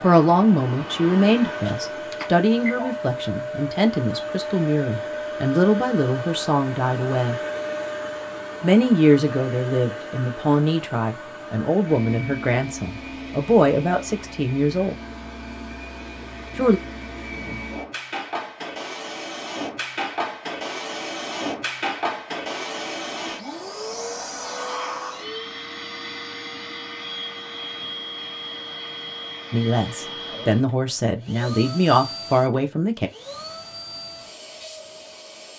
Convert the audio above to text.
For a long moment she remained thus, studying her reflection, intent in this crystal mirror, and little by little her song died away. Many years ago there lived, in the Pawnee tribe, an old woman and her grandson, a boy about 16 years old. Less. Then the horse said, "Now lead me off, far away from the camp."